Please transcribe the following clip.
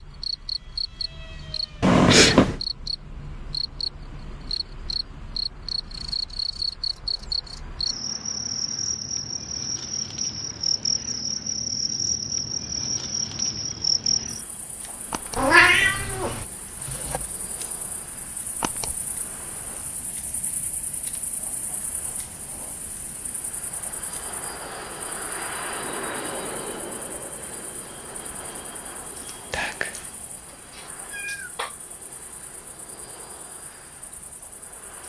(no speech)